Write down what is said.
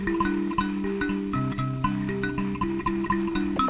(no speech)